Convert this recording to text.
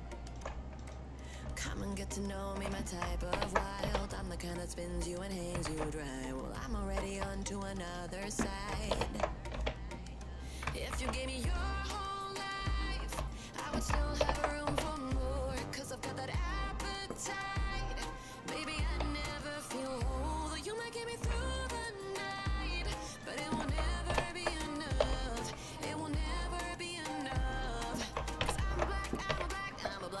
Come and get to know me, my type of wild. I'm the kind that spins you and hangs you dry. Well, I'm already on to another side. If you gave me your whole life, I would still have room for more. Cause I've got that appetite. Baby, I never feel whole. Though you might get me through the night, but it will never be enough. It will never be enough. Cause I'm a black